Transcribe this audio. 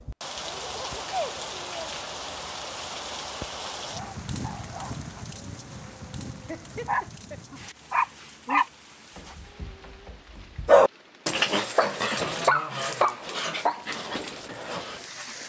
(no speech)